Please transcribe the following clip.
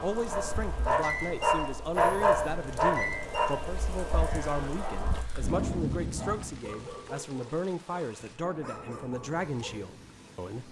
Always the strength of the Black Knight seemed as unwearied as that of a demon, while Percival felt his arm weaken, as much from the great strokes he gave, as from the burning fires that darted at him from the dragon shield.